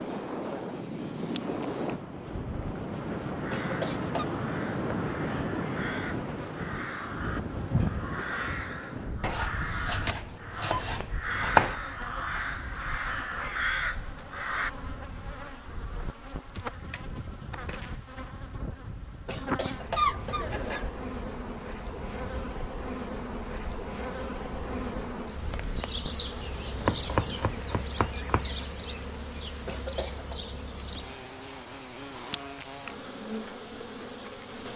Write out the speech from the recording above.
(no speech)